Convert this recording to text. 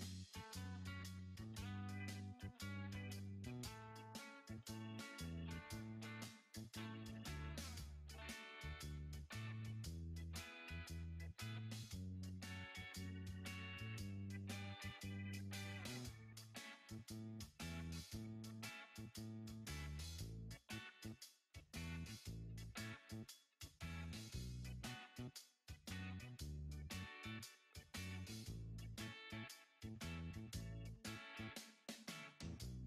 (no speech)